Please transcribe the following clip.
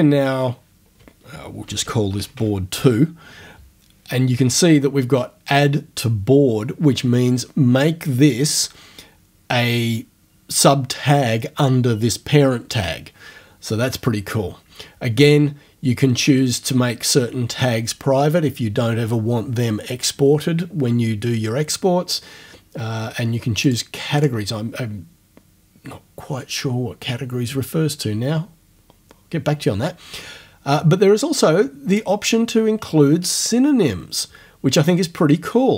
And now we'll just call this board 2. And you can see that we've got add to board, which means make this a sub tag under this parent tag. So that's pretty cool. Again, you can choose to make certain tags private if you don't ever want them exported when you do your exports. And you can choose categories. I'm not quite sure what categories refers to now. I'll get back to you on that. But there is also the option to include synonyms, which I think is pretty cool.